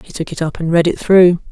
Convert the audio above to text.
He took it up and read it through.